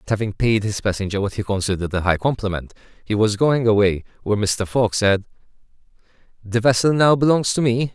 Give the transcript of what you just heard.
Having paid his passenger what he considered a high compliment, he was going away, where Mr. Fogg said, "The vessel now belongs to me.